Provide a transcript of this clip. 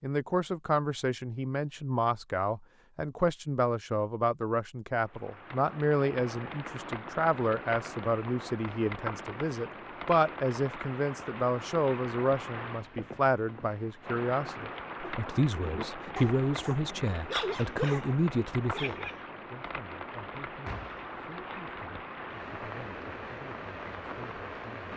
In the course of conversation, he mentioned Moscow and questioned Balashov about the Russian capital, not merely as an interested traveler asks about a new city he intends to visit, but as if convinced that Balashov, as a Russian, must be flattered by his curiosity. At these words, he rose from his chair, and coming immediately before me,